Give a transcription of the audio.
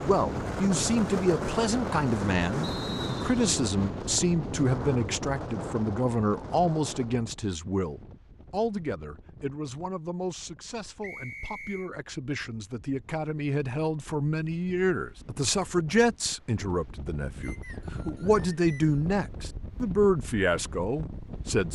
Well, you seem to be a pleasant kind of man. Criticism seemed to have been extracted from the governor almost against his will. Altogether, it was one of the most successful and popular exhibitions that the Academy had held for many years. But the suffragettes, interrupted the nephew. What did they do next? The bird fiasco, said